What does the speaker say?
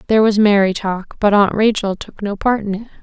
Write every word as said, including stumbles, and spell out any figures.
There was merry talk, but Aunt Rachel took no part in it.